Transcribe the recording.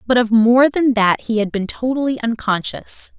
But of more than that, he had been totally unconscious.